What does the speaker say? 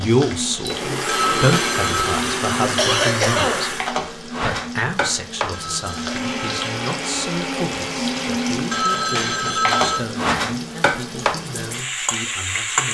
your sword. Don't fantasize for husband and wife. But our section of society is not so important that we can afford to stone and people who know the unnaturalistic.